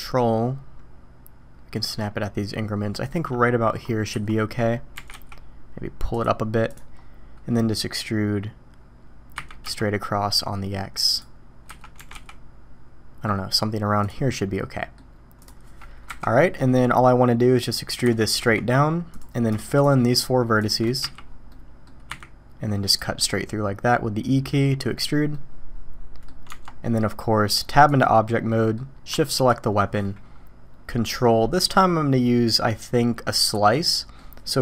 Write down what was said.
Control. We can snap it at these increments. I think right about here should be okay. Maybe pull it up a bit, and then just extrude straight across on the X. I don't know, something around here should be okay. Alright, and then all I want to do is just extrude this straight down, and then fill in these 4 vertices, and then just cut straight through like that with the E key to extrude. And then of course, tab into object mode, shift select the weapon, control. This time I'm going to use, I think, a slice.